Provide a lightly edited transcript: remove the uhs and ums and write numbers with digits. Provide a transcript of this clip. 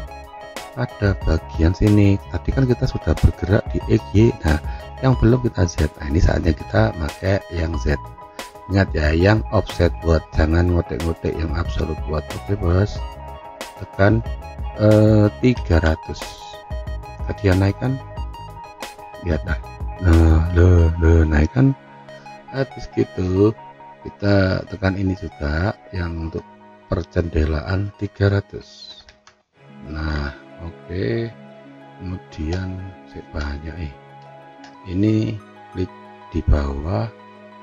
pada bagian sini. Tadi kan kita sudah bergerak di XY, nah yang belum kita Z. Nah ini saatnya kita pakai yang Z. Ingat ya, yang offset buat, jangan ngotek-ngotek yang absolut buat. Oke bos, tekan 300. Tadi yang naik kan, lihat dah. Nah naik kan. Habis gitu kita tekan ini juga yang untuk percendelaan 300. Nah oke, kemudian banyak ini klik di bawah